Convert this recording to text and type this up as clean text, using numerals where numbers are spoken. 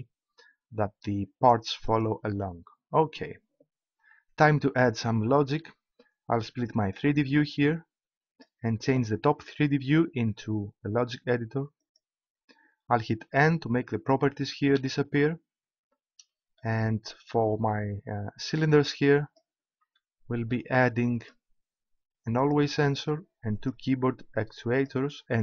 that the parts follow along. Okay, time to add some logic. I'll split my 3D view here and change the top 3D view into a logic editor. I'll hit N to make the properties here disappear, and for my cylinders here we'll be adding an always sensor and 2 keyboard actuators and